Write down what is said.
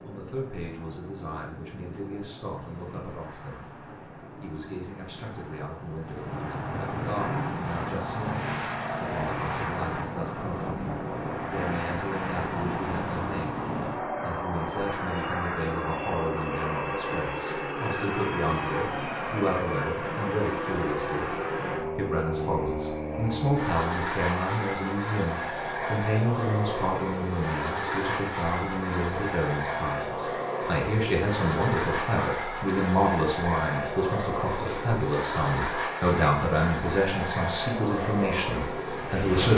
On the third page was a design which made Villiers start and look up at Austin. He was gazing abstractedly out of the window, and at the garden he had now just seen. The blockhouse of life is thus thrown open. There may enter a captain which we have no name, and who in flesh may become the veil of the horror we dare not express. Austin took the envelope, drew out the letter, and read it curiously. It ran as follows: In a small town near Fairmine there is a museum. The name of the woman's part in the remains, which have been found in the museum of various times. I hear she had some wonderful claret, really marvelous wine, which must have cost a fabulous sum. No doubt that I am in possession of some secret information, and to a certain